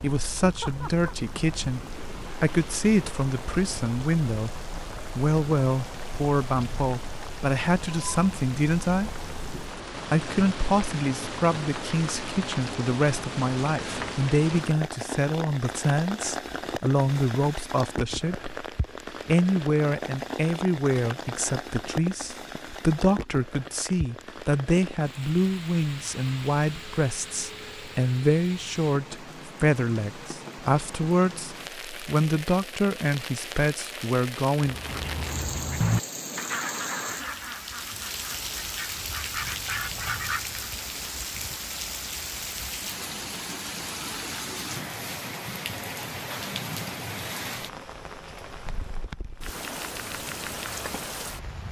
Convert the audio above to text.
It was such a dirty kitchen. I could see it from the prison window. Well, poor Banpo. But I had to do something, didn't I? I couldn't possibly scrub the king's kitchen for the rest of my life. When they began to settle on the sands, along the ropes of the ship, anywhere and everywhere except the trees, the doctor could see that they had blue wings and wide breasts and very short feather legs. Afterwards, when the doctor and his pets were going